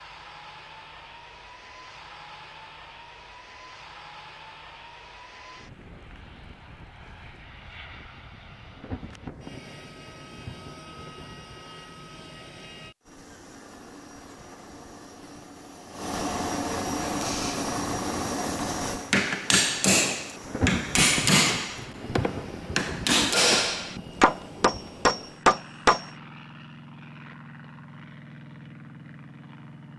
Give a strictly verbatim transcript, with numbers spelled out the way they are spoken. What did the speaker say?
(no speech)